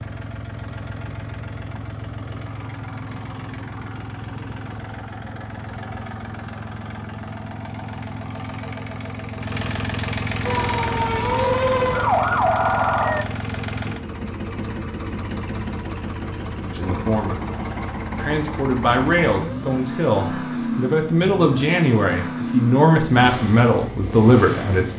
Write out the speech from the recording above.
Transported by rail to Stones Hill. In about the middle of January, this enormous mass of metal was delivered at its